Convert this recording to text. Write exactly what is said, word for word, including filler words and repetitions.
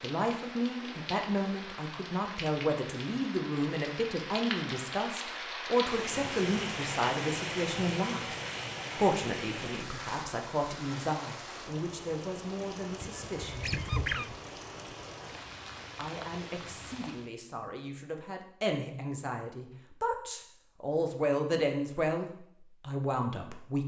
The life of me, at that moment, I could not tell whether to leave the room in a fit of angry disgust, or to accept the ludicrous side of the situation and laugh. Fortunately for me, perhaps, I caught Eve's eye, in which there was more than the suspicion of a twinkle. "I am exceedingly sorry you should have had any anxiety, but all's well that ends well," I wound up weakly.